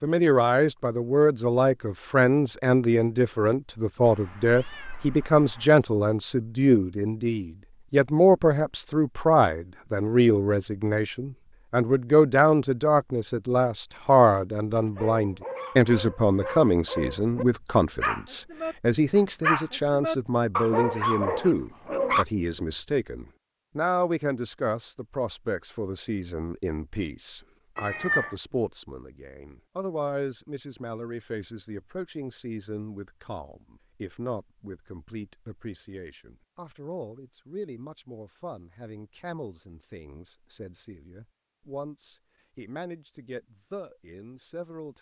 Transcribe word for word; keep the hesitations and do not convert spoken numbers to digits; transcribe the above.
Familiarized by the words alike of friends and the indifferent to the thought of death, he becomes gentle and subdued indeed, yet more perhaps through pride than real resignation, and would go down to darkness at last hard and unblinded. Enters upon the coming season with confidence, as he thinks there is a chance of my bowling to him too, but he is mistaken. Now we can discuss the prospects for the season in peace. I took up the Sportsman again. Otherwise, Missus Mallory faces the approaching season with calm, if not with complete appreciation. "After all, it's really much more fun having camels and things," said Celia. Once he managed to get the in several